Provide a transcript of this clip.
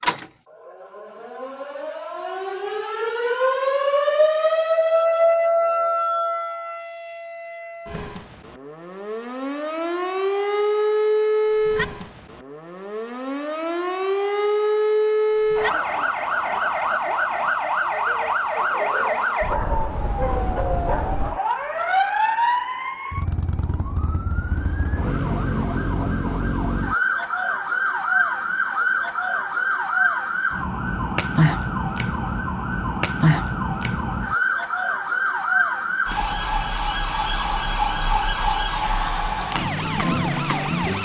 (no speech)